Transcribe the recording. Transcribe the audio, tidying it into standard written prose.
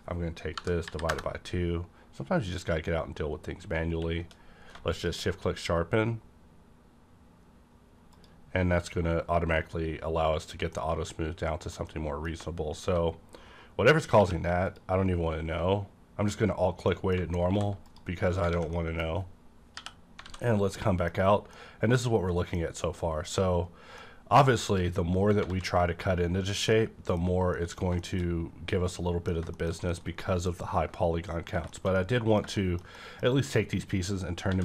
I'm going to take this, divide it by 2. Sometimes you just got to get out and deal with things manually. Let's just shift click sharpen. And that's going to automatically allow us to get the auto smooth down to something more reasonable. So whatever's causing that, I don't even want to know. I'm just going to alt click weight at normal because I don't want to know. And let's come back out. And this is what we're looking at so far. So obviously, the more that we try to cut into the shape, the more it's going to give us a little bit of the business because of the high polygon counts. But I did want to at least take these pieces and turn them